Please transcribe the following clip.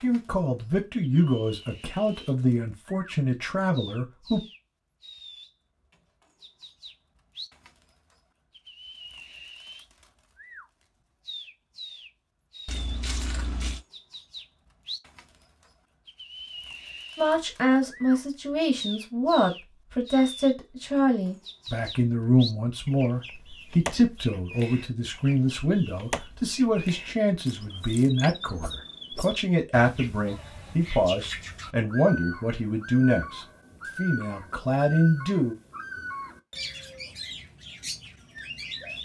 He recalled Victor Hugo's account of the unfortunate traveler who much as my situation's what? Protested Charlie. Back in the room once more, he tiptoed over to the screenless window to see what his chances would be in that corner. Clutching it at the brink, he paused and wondered what he would do next. Female clad in dew